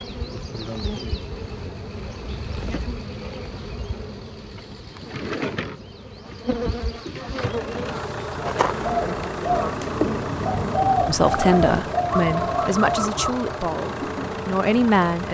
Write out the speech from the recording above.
Self-tender, when, as much as a tulip bulb, nor any man